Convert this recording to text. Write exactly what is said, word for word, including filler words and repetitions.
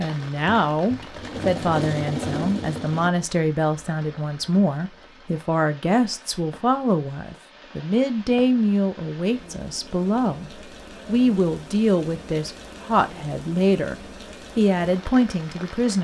And now, said Father Anselm, as the monastery bell sounded once more, if our guests will follow us, the midday meal awaits us below. We will deal with this hothead later, he added, pointing to the prisoner.